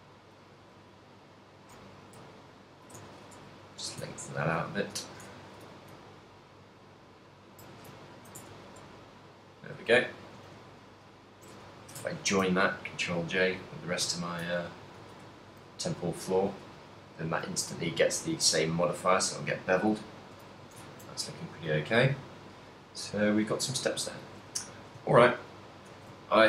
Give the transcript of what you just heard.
Just lengthen that out a bit. There we go. If I join that, Control J, with the rest of my temporal floor, then that instantly gets the same modifier, so it'll get beveled. That's looking pretty okay. So we've got some steps there. Alright.